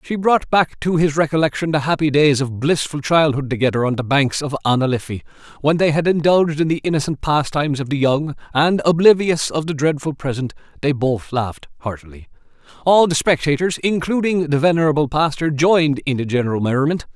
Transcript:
She brought back to his recollection the happy days of blissful childhood together on the banks of Anna Liffey, when they had indulged in the innocent pastimes of the young, and, oblivious of the dreadful present, they both laughed heartily. All the spectators, including the venerable pastor, joined in the general merriment.